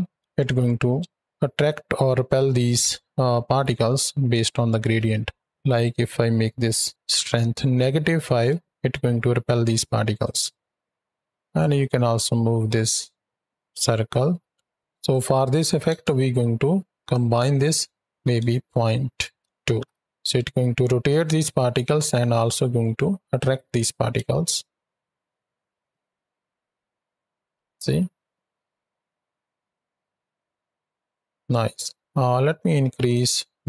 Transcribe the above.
it's going to attract or repel these particles based on the gradient. Like if I make this strength -5, it's going to repel these particles. And you can also move this circle. So for this effect, we're going to combine this maybe 0.2. So it's going to rotate these particles and also going to attract these particles. See? Nice. Let me increase